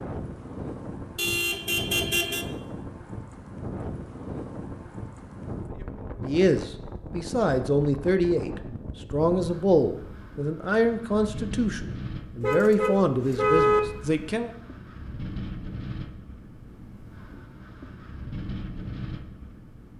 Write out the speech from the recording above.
He is, besides, only 38, strong as a bull, with an iron constitution, and very fond of his business. They can...